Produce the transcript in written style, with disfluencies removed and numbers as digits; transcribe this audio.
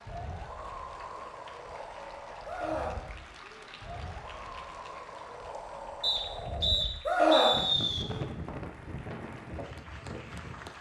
(no speech)